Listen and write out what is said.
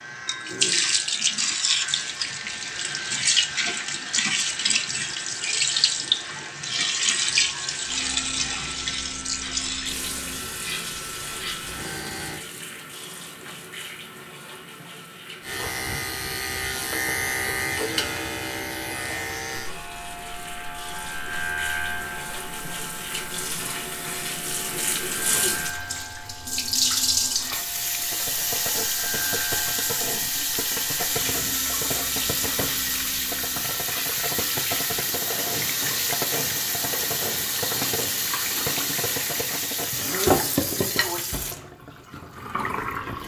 (no speech)